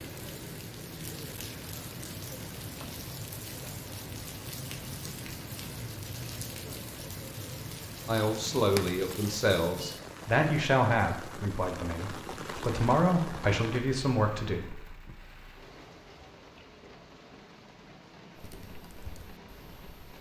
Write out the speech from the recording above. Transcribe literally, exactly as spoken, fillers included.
Smile slowly of themselves. That you shall have, replied the maid. But tomorrow I shall give you some work to do.